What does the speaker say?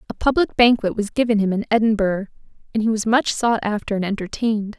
A public banquet was given him in Edinburgh, and he was much sought after and entertained.